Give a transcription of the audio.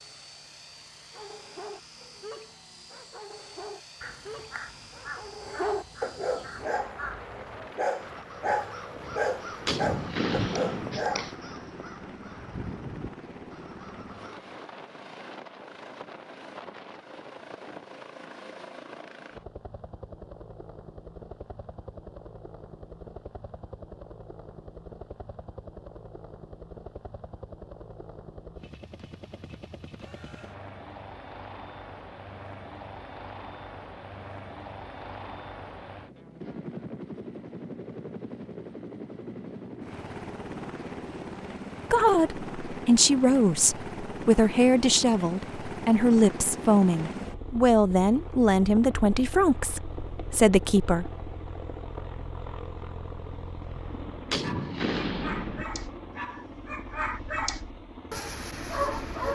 God! And she rose, with her hair disheveled and her lips foaming. Well then, lend him the 20 francs, said the keeper.